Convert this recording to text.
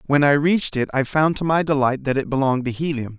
When I reached it, I found to my delight that it belonged to helium.